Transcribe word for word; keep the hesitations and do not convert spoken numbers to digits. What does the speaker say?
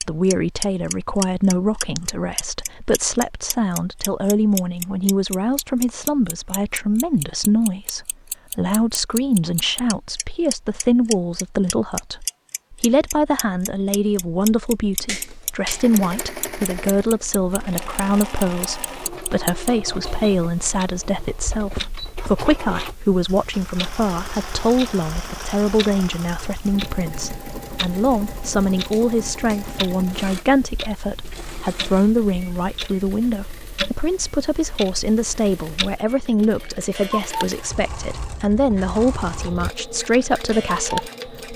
The weary tailor required no rocking to rest, but slept sound till early morning, when he was roused from his slumbers by a tremendous noise. Loud screams and shouts pierced the thin walls of the little hut. He led by the hand a lady of wonderful beauty, dressed in white, with a girdle of silver and a crown of pearls, but her face was pale and sad as death itself, for Quickeye, who was watching from afar, had told Long of the terrible danger now threatening the prince, and Long, summoning all his strength for one gigantic effort, had thrown the ring right through the window. The prince put up his horse in the stable, where everything looked as if a guest was expected, and then the whole party marched straight up to the castle.